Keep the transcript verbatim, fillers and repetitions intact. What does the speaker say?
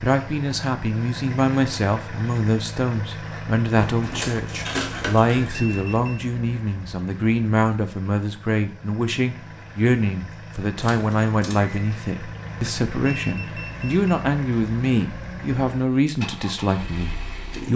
But I've been as happy musing by myself among those stones under that old church, lying through the long June evenings on the green mound of her mother's grave, and wishing, yearning for the time when I might lie beneath it. This separation, and you are not angry with me, you have no reason to dislike me.